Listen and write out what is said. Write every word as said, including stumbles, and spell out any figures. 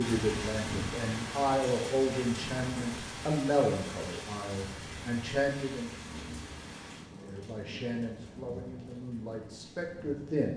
with Atlantic and isle of old enchantment, a melancholy isle, enchanted and by Shannon's flowing in the moonlight, spectre thin.